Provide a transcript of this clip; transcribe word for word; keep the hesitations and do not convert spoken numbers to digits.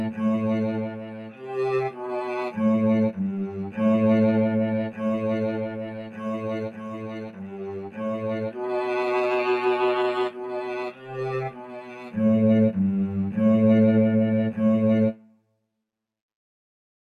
(no speech)